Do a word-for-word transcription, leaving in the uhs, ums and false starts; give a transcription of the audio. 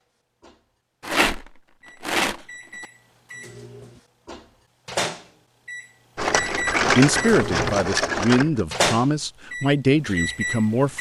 Inspirited by this wind of promise, my daydreams become more